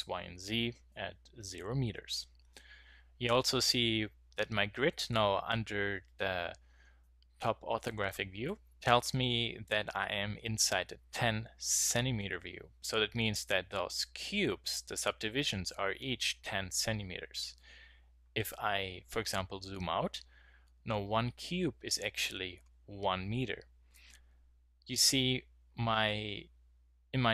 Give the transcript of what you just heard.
y, and z at 0 meters. You also see that my grid now under the top orthographic view tells me that I am inside a 10 centimeter view. So that means that those cubes, the subdivisions, are each 10 centimeters. If I, for example, zoom out, now 1 cube is actually 1 meter. You see, in my